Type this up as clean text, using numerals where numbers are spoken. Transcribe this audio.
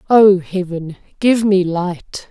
O heaven, give me light.